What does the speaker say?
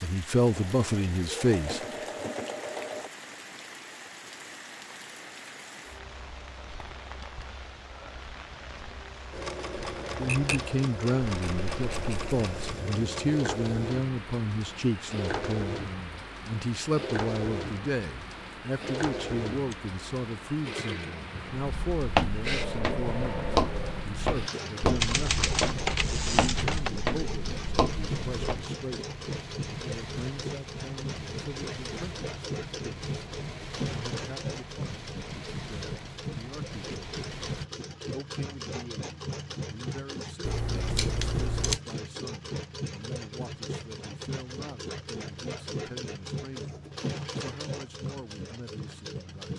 and he felt the buffeting his face. Then he became drowned in reflective thoughts, and his tears ran down upon his cheeks like cold, and he slept a while every day, after which he awoke and sought a food somewhere. Now 4 of them were absent for a month. He searched but found nothing, but he returned with hope of the question straight. Their friends that time considered the country. O king of the earth, you very sick, thy son, and then watchest that he fail not of the deeps of heaven and stranger. So how much more will Nebuchadnezzar thy